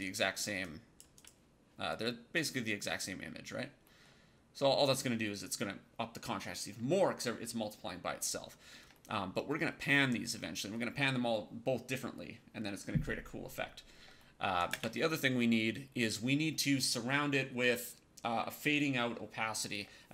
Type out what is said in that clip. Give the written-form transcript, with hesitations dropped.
the exact same, they're basically the exact same image, right? So all that's going to do is it's going to up the contrast even more because it's multiplying by itself. But we're going to pan these eventually. We're going to pan them all both differently, and then it's going to create a cool effect. But the other thing we need is we need to surround it with a fading out opacity.